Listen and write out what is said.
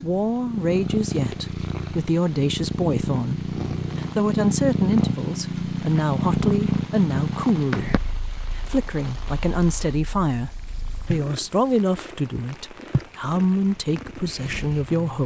War rages yet with the audacious Boythorn, though at uncertain intervals, and now hotly and now coolly, flickering like an unsteady fire. "We are strong enough to do it. Come and take possession of your home."